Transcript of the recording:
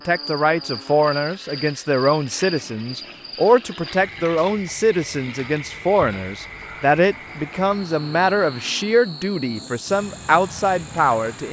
protect the rights of foreigners against their own citizens, or to protect their own citizens against foreigners, that it becomes a matter of sheer duty for some outside power to